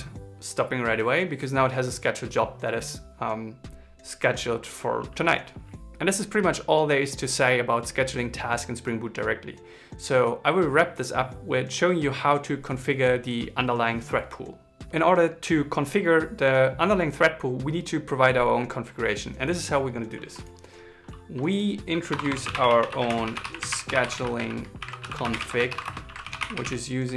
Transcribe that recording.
stopping right away because now it has a scheduled job that is scheduled for tonight. And this is pretty much all there is to say about scheduling tasks in Spring Boot directly. So I will wrap this up with showing you how to configure the underlying thread pool. In order to configure the underlying thread pool, we need to provide our own configuration. And this is how we're going to do this. We introduce our own scheduling config, which is using